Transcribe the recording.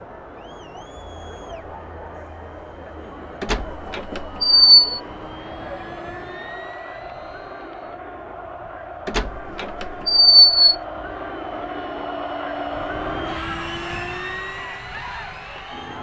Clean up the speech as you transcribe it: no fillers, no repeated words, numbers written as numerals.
(no speech)